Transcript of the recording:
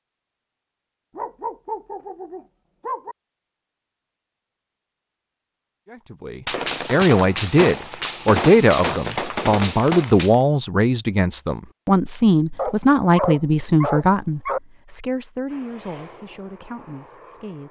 Objectively, aerialites did, or data of them, bombarded the walls raised against them. Once seen was not likely to be soon forgotten. Scarce 30 years old, he showed a countenance scathed